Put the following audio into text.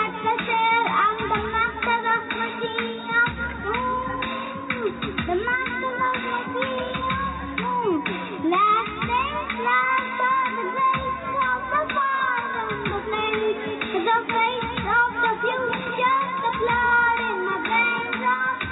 (no speech)